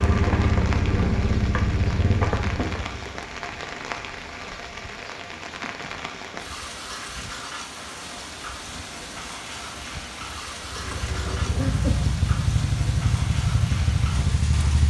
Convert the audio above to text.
(no speech)